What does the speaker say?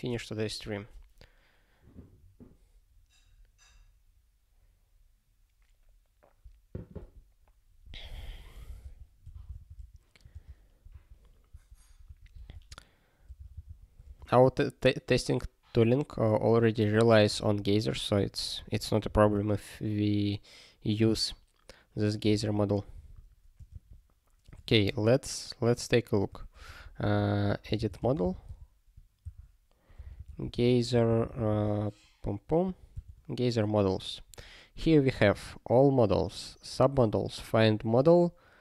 finish today's stream. Our testing tooling already relies on Geyser, so it's not a problem if we use this Geyser model. Okay, let's take a look. Edit model, Geyser, Geyser models. Here we have all models, submodels, find model,